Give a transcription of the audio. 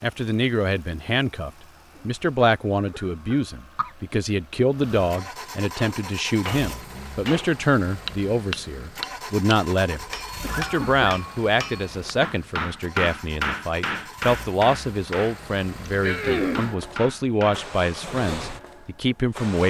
After the Negro had been handcuffed, Mr. Black wanted to abuse him because he had killed the dog and attempted to shoot him. But Mr. Turner, the overseer, would not let him. Mr. Brown, who acted as a second for Mr. Gaffney in the fight, felt the loss of his old friend very deep and was closely watched by his friends to keep him from